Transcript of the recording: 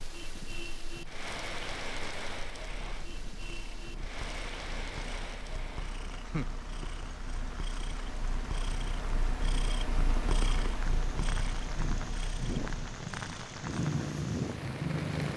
(no speech)